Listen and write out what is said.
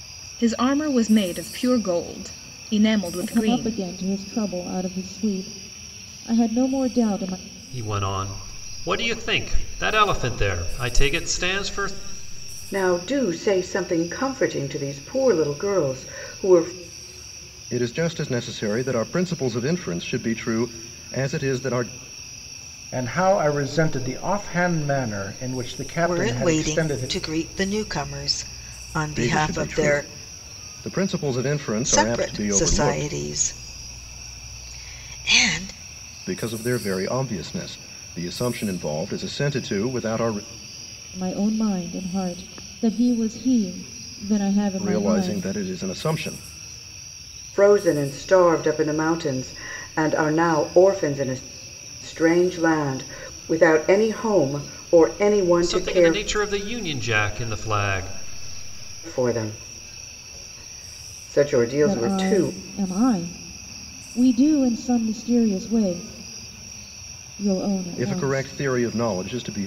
His armor was made of pure gold, enameled with green. Up again to his trouble out of his sleep. I had no more doubt in my... He went on. What do you think? That elephant there, I take it, stands for... Now do say something comforting to these poor little girls who are... It is just as necessary that our principles of inference should be true as it is that our... And how I resented the offhand manner in which the captain had extended it. To greet the newcomers on behalf of their... The principles of inference are apt to be overlooked. Societies. And... Because of their very obviousness. The assumption involved is assented to without our... My own mind and heart, that he was he, that I have in my mind. Realizing that it is an assumption. Frozen and starved up in the mountains, and are now orphans in a strange land, without any home or anyone to care... Something in the nature of the Union Jack in the flag. ...for them. Such ordeals were too... Am I? We do in some mysterious way. You'll own it. If a correct theory of knowledge is to be